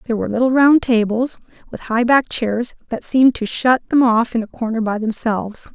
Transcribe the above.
There were little round tables with high-backed chairs that seemed to shut them off in a corner by themselves.